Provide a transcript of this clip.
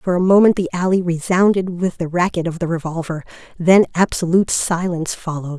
For a moment the alley resounded with the racket of the revolver. Then absolute silence followed.